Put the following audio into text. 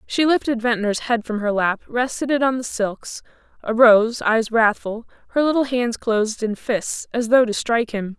She lifted Ventnor's head from her lap, rested it on the silks, arose, eyes wrathful, her little hands closed in fists, as though to strike him.